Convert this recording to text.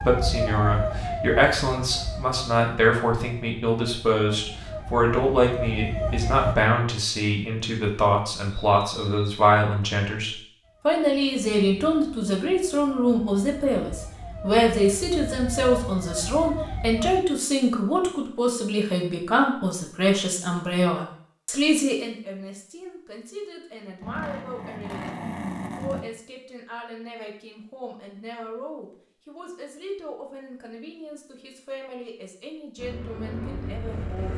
But, Signora, your excellence must not therefore think me ill-disposed, for a dolt like me is not bound to see into the thoughts and plots of those vile enchanters. Finally, they returned to the great throne room of the palace, where they seated themselves on the throne and tried to think what could possibly have become of the precious umbrella. Sleazy and Ernestine considered an admirable arrangement, for as Captain Allen never came home and never wrote, he was as little of an inconvenience to his family as any gentleman can ever hope